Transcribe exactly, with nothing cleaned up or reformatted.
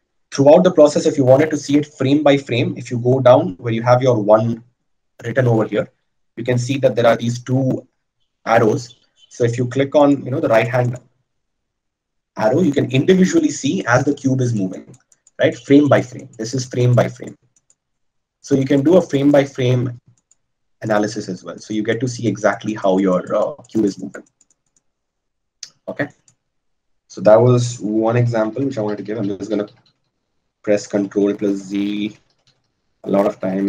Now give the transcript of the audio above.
Throughout the process, if you wanted to see it frame by frame, if you go down where you have your one written over here, you can see that there are these two arrows. So if you click on, you know, the right hand arrow, you can individually see as the cube is moving, right? Frame by frame. This is frame by frame. So you can do a frame by frame analysis as well. So you get to see exactly how your uh, cube is moving. Okay. So that was one example which I wanted to give. I'm just going to press Control plus Z a lot of times.